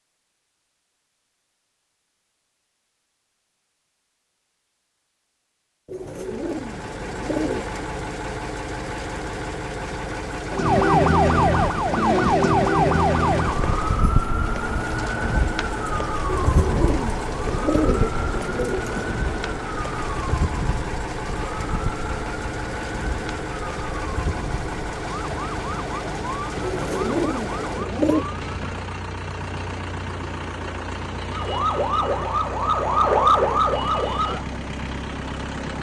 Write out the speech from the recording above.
(no speech)